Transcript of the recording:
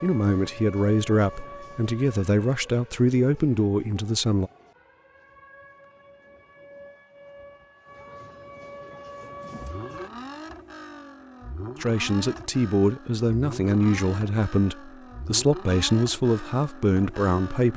In a moment he had raised her up, and together they rushed out through the open door into the sunlight. Demonstrations at the tea-board as though nothing unusual had happened. The slop basin was full of half-burned brown paper.